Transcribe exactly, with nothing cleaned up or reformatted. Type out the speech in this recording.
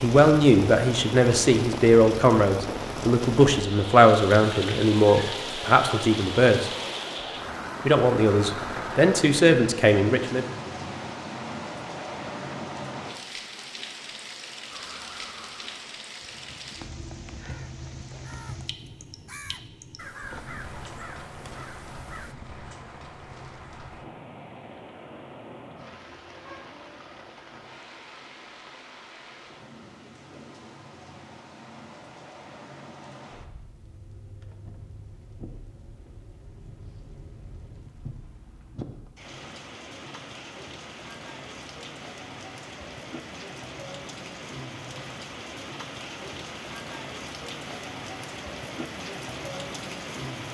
He well knew that he should never see his dear old comrades, the little bushes and the flowers around him anymore, perhaps not even the birds. We don't want the others. Then two servants came in rich livery.